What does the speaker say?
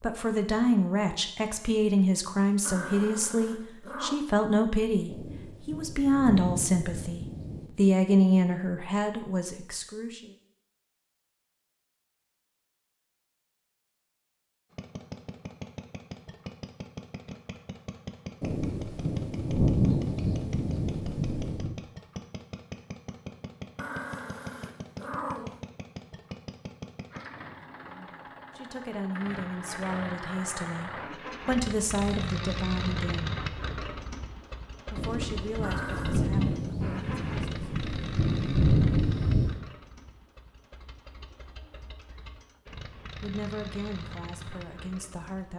But for the dying wretch expiating his crimes so hideously, she felt no pity. He was beyond all sympathy. The agony in her head was excruciating. She took it unheeding and swallowed it hastily, went to the side of the dead body again. Before she realized what was happening, would never again clasp her against the heart that